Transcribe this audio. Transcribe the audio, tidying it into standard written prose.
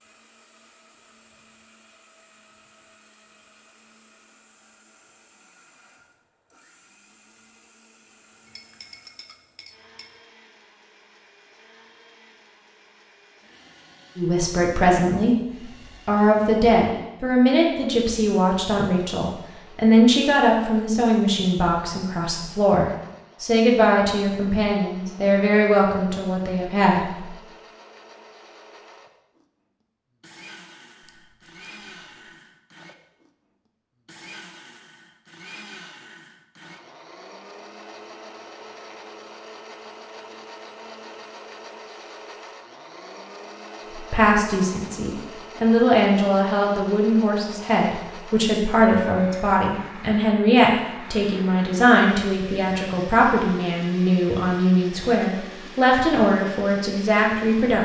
He whispered presently, "Are of the dead." For a minute the gypsy watched Aunt Rachel, and then she got up from the sewing machine box and crossed the floor. "Say goodbye to your companions. They are very welcome to what they have had." Past decency, and little Angela held the wooden horse's head, which had parted from its body, and Henriette, taking my design to a theatrical property man we knew on Union Square, left an order for its exact reproduction